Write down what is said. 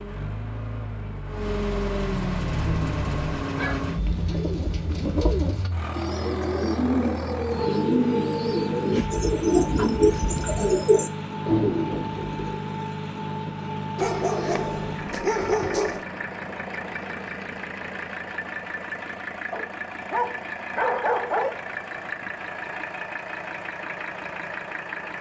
(no speech)